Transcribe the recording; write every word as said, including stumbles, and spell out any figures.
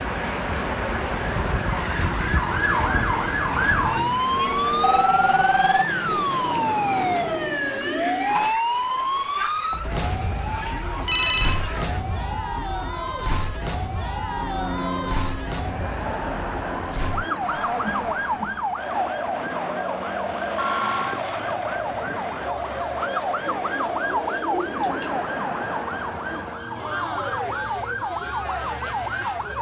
(no speech)